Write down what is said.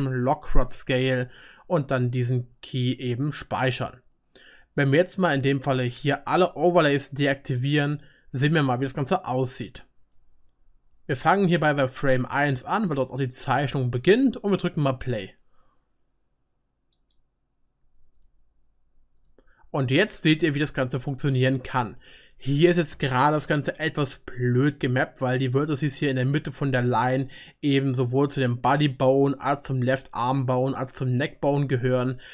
Lockrod Scale und dann diesen Key eben speichern. Wenn wir jetzt mal in dem Falle hier alle Overlays deaktivieren, sehen wir mal, wie das Ganze aussieht. Wir fangen hierbei bei Frame 1 an, weil dort auch die Zeichnung beginnt, und wir drücken mal Play. Und jetzt seht ihr, wie das Ganze funktionieren kann. Hier ist jetzt gerade das Ganze etwas blöd gemappt, weil die Vertices hier in der Mitte von der Line eben sowohl zu dem Body Bone als zum Left Arm Bone als zum Neck Bone gehören.